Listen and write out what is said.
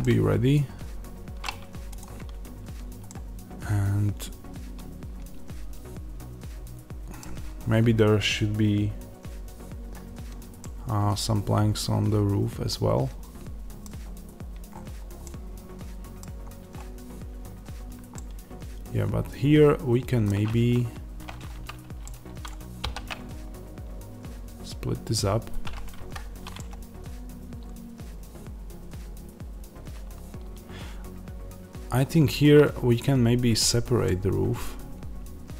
be ready. And maybe there should be some planks on the roof as well. Yeah, but here we can maybe split this up. I think here we can maybe separate the roof